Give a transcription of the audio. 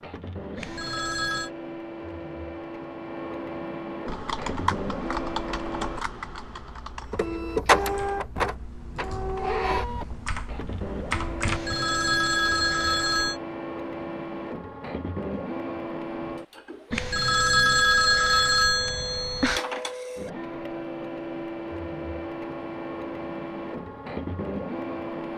(no speech)